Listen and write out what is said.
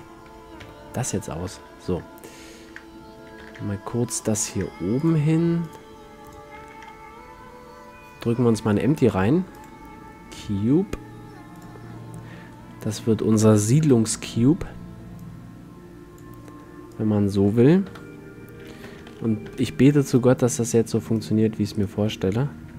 das jetzt aus? So. Mal kurz das hier oben hin. Drücken wir uns mal ein Empty rein. Cube. Das wird unser Siedlungscube. Wenn man so will. Und ich bete zu Gott, dass das jetzt so funktioniert, wie ich es mir vorstelle.